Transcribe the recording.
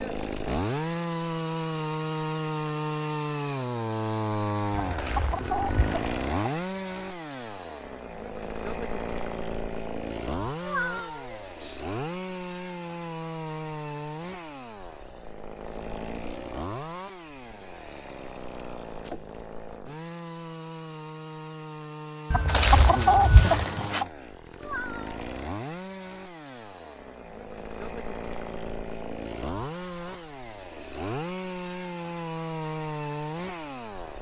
(no speech)